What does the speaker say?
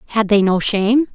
Had they no shame?